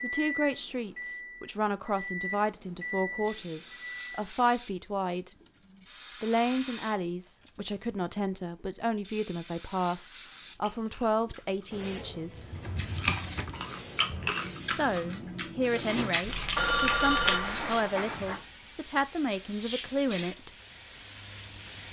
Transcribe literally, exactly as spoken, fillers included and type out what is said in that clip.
The two great streets, which run across and divide it into four quarters, are five feet wide. The lanes and alleys, which I could not enter, but only viewed them as I passed, are from twelve to eighteen inches. So here at any rate was something, however little, that had the makings of a clue in it.